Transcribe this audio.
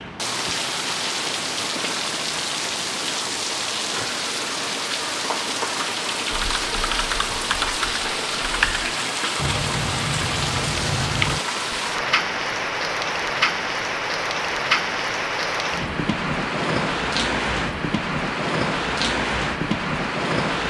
(no speech)